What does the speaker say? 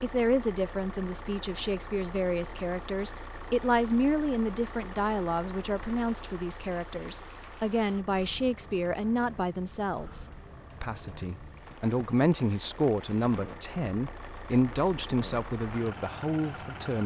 If there is a difference in the speech of Shakespeare's various characters, it lies merely in the different dialogues which are pronounced for these characters, again by Shakespeare and not by themselves. Capacity, and augmenting his score to number 10, indulged himself with a view of the whole fraternity.